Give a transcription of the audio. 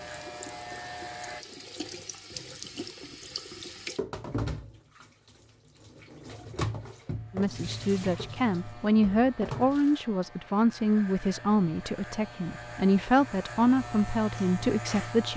Message to the Dutch camp when he heard that Orange was advancing with his army to attack him, and he felt that honor compelled him to accept the challenge.